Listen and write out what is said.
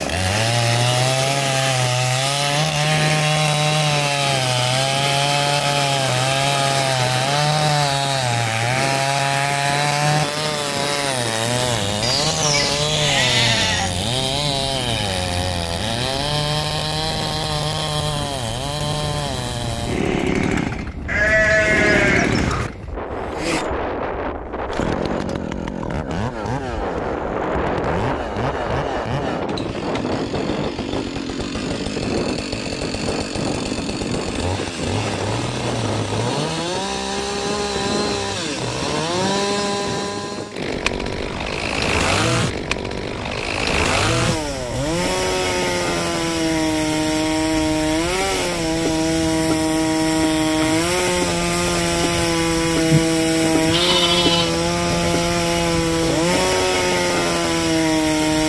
(no speech)